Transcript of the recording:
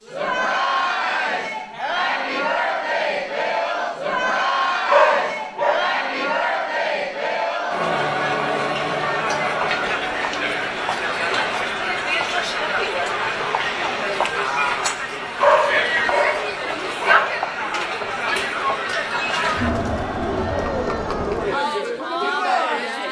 (no speech)